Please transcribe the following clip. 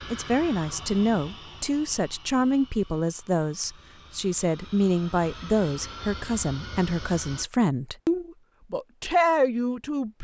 It's very nice to know two such charming people as those," she said, meaning by those her cousin and her cousin's friend. "But tell you to